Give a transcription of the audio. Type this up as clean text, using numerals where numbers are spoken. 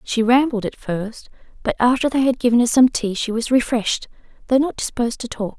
She rambled at first, but after they had given her some tea she was refreshed, though not disposed to talk.